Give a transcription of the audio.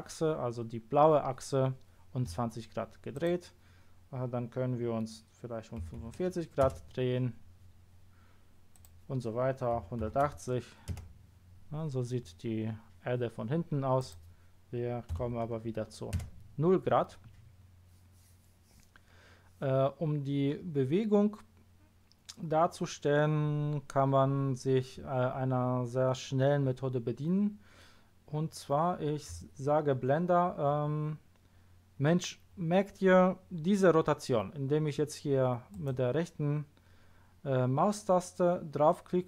Achse, also die blaue Achse, um 20 Grad gedreht. Dann können wir uns vielleicht um 45 Grad drehen und so weiter, 180. Ja, so sieht die Erde von hinten aus. Wir kommen aber wieder zu 0 Grad. Um die Bewegung darzustellen, kann man sich einer sehr schnellen Methode bedienen. Und zwar, ich sage Blender, Mensch, merkt ihr diese Rotation, indem ich jetzt hier mit der rechten Maustaste draufklicke